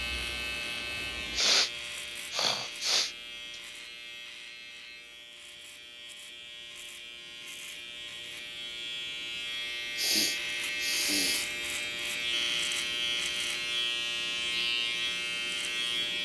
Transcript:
(no speech)